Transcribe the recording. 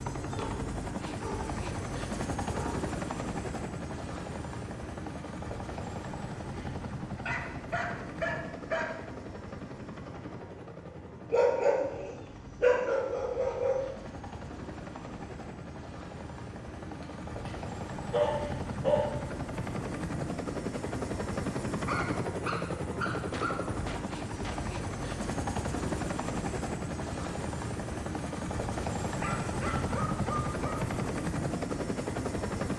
(no speech)